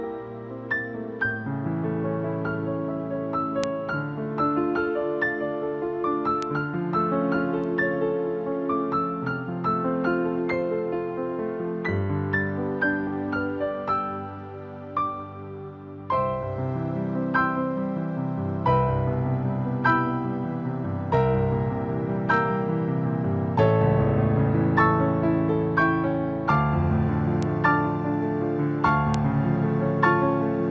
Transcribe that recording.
(no speech)